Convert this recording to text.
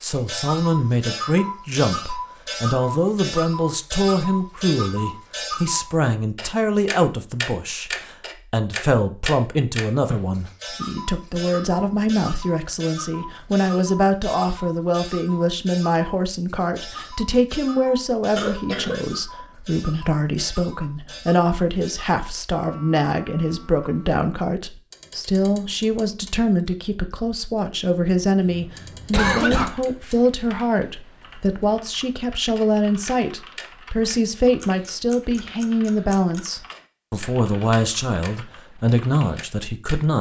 So Solomon made a great jump, and although the brambles tore him cruelly, he sprang entirely out of the bush, and fell plump into another one. "He took the words out of my mouth, your Excellency, when I was about to offer the wealthy Englishman my horse and cart, to take him wheresoever he chose. Reuben had already spoken, and offered his half-starved nag and his broken-down cart. Still, she was determined to keep a close watch over his enemy, and a vague hope filled her heart that whilst she kept Chauvelin in sight, Percy's fate might still be hanging in the balance." Before the wise child, and acknowledged that he could not